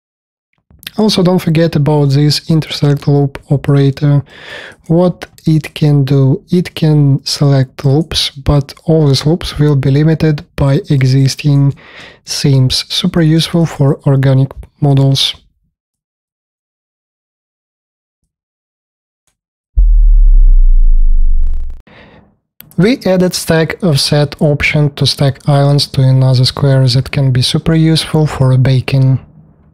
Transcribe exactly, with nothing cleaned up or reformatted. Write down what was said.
Also, don't forget about this intersect loop operator. What it can do, it can select loops, but all these loops will be limited by existing themes. Super useful for organic models. We added stack offset option to stack islands to another square that can be super useful for baking.